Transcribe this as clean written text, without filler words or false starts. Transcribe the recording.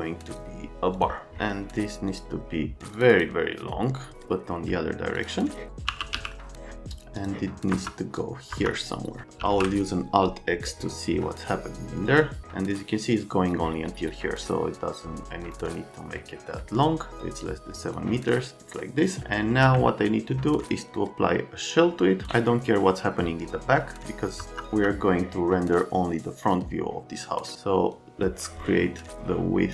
going to be a bar, and this needs to be very, very long, but on the other direction, and it needs to go here somewhere. I'll use an Alt-X to see what's happening in there, and as you can see, it's going only until here, so it doesn't, I don't need to make it that long. It's less than 7 meters. It's like this. And now what I need to do is to apply a shell to it. I don't care what's happening in the back, because we are going to render only the front view of this house. So let's create the width